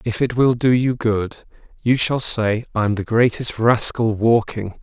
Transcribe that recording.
If it will do you good, you shall say, I'm the greatest rascal walking.